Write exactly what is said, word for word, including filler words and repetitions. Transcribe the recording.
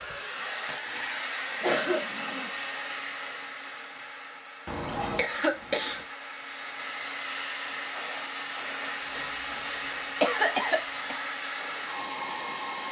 (no speech)